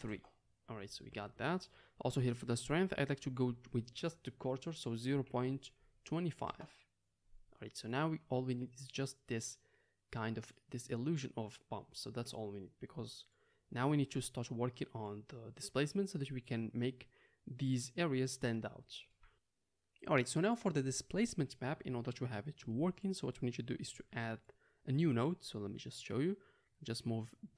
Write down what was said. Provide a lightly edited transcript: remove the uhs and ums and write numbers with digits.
3. All right, so we got that. Also here for the strength, I'd like to go with just the quarter, so 0.25. All right, so now all we need is just this kind of this illusion of bump. So that's all we need, because now we need to start working on the displacement so that we can make these areas stand out. All right, so now for the displacement map, in order to have it working, so what we need to do is to add a new node. So let me just show you. Just move